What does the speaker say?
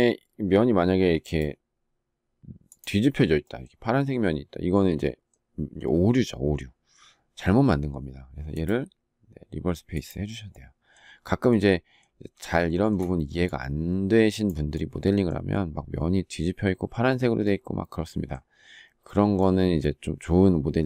면이 만약에 이렇게 뒤집혀져 있다, 이렇게 파란색 면이 있다, 이거는 이제 오류죠. 오류. 잘못 만든 겁니다. 그래서 얘를 리버스 페이스 해주셔야 돼요. 가끔 이제 잘 이런 부분 이해가 안 되신 분들이 모델링을 하면 막 면이 뒤집혀 있고 파란색으로 돼 있고 막 그렇습니다. 그런 거는 이제 좀 좋은 모델링